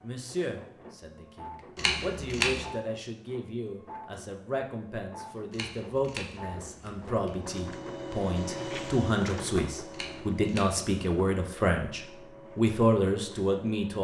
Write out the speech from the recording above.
"Monsieur," said the king, "what do you wish that I should give you as a recompense for this devotedness and probity?" Point 200 Swiss, who did not speak a word of French, with orders to admit